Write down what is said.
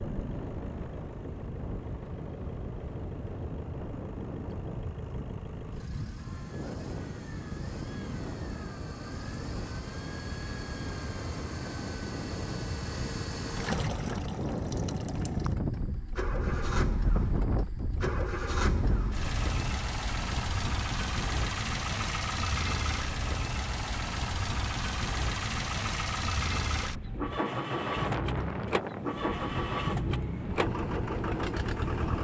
(no speech)